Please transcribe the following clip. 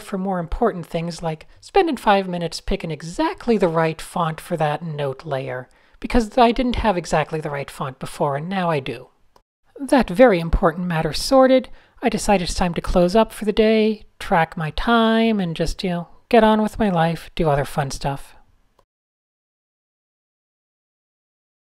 for more important things like spending 5 minutes picking exactly the right font for that note layer, because I didn't have exactly the right font before and now I do. That very important matter sorted, I decided it's time to close up for the day, track my time, and just, get on with my life, do other fun stuff.